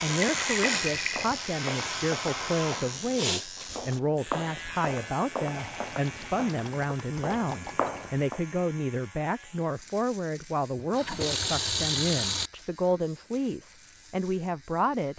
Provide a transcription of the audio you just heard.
and their Charybdis caught them in its fearful coils of waves, and rolled mast high about them, and spun them round and round, and they could go neither back nor forward, while the whirlpool sucked them in. The golden fleece, and we have brought it